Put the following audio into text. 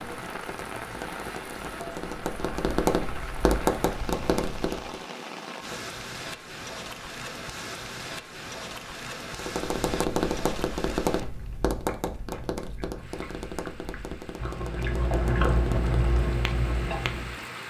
(no speech)